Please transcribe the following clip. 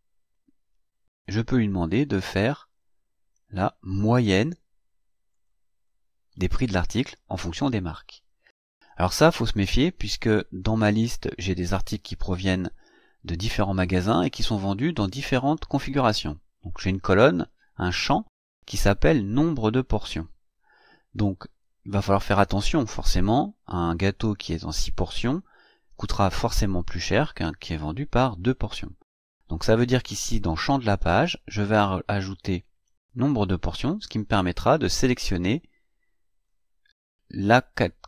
je peux lui demander de faire la moyenne des prix de l'article en fonction des marques. Alors ça, faut se méfier puisque dans ma liste, j'ai des articles qui proviennent de différents magasins et qui sont vendus dans différentes configurations. Donc j'ai une colonne, un champ qui s'appelle nombre de portions. Donc il va falloir faire attention, forcément, un gâteau qui est en 6 portions coûtera forcément plus cher qu'un qui est vendu par 2 portions. Donc ça veut dire qu'ici, dans champ de la page, je vais ajouter nombre de portions, ce qui me permettra de sélectionner la